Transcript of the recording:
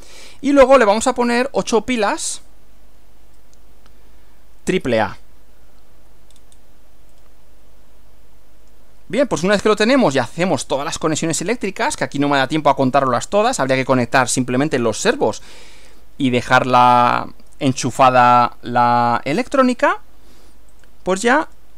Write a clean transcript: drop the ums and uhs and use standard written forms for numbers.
Y luego le vamos a poner 8 pilas AAA. Bien, pues una vez que lo tenemos y hacemos todas las conexiones eléctricas, que aquí no me da tiempo a contarlas todas, habría que conectar simplemente los servos y dejarla enchufada la electrónica, pues ya